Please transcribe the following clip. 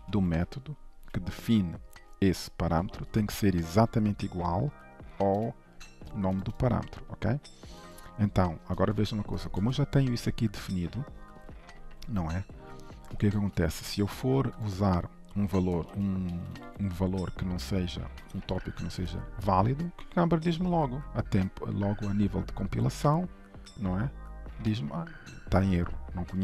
do método que define esse parâmetro tem que ser exatamente igual ao nome do parâmetro, ok? Então, agora veja uma coisa, como eu já tenho isso aqui definido, não é? O que é que acontece? Se eu for usar um valor que não seja, um tópico que não seja válido, o Camber diz-me logo, logo a nível de compilação, não é? Diz-me, está em erro, não conheço.